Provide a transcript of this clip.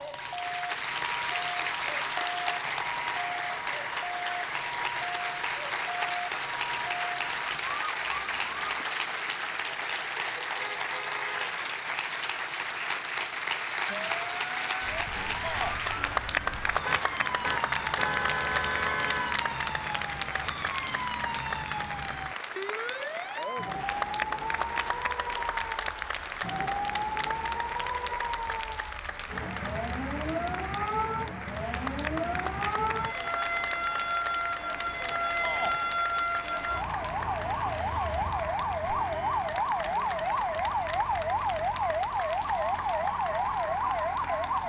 (no speech)